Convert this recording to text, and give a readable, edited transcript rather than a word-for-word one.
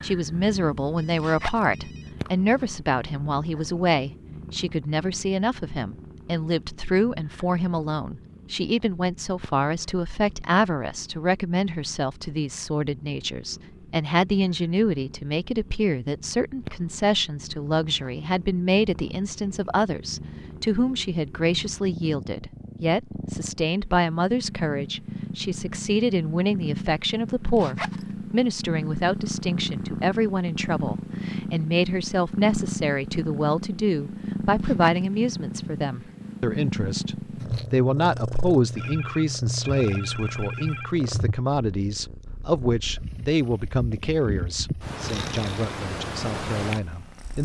She was miserable when they were apart, and nervous about him while he was away. She could never see enough of him, and lived through and for him alone. She even went so far as to affect avarice to recommend herself to these sordid natures, and had the ingenuity to make it appear that certain concessions to luxury had been made at the instance of others, to whom she had graciously yielded. Yet, sustained by a mother's courage, she succeeded in winning the affection of the poor, ministering without distinction to everyone in trouble, and made herself necessary to the well-to-do by providing amusements for them. Their interest, they will not oppose the increase in slaves which will increase the commodities of which they will become the carriers. St. John Rutledge, South Carolina.